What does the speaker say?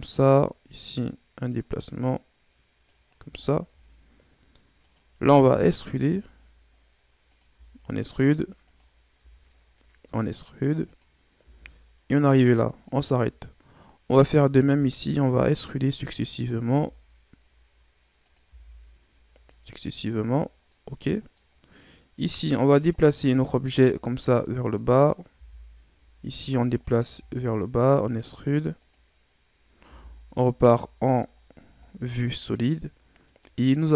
ça, ici un déplacement, comme ça. Là on va extruder, on extrude, et on est arrivé là, on s'arrête. On va faire de même ici, on va extruder successivement, ok. Ici on va déplacer notre objet comme ça vers le bas, ici on déplace vers le bas, on extrude, on repart en vue solide, et nous